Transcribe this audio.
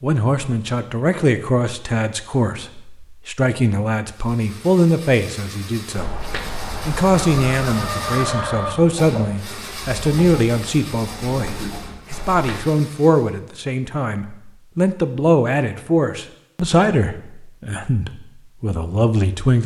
One horseman shot directly across Tad's course, striking the lad's pony full in the face as he did so, and causing the animal to brace himself so suddenly as to nearly unseat both boys. His body thrown forward at the same time lent the blow added force. Beside her, and with a lovely twinkle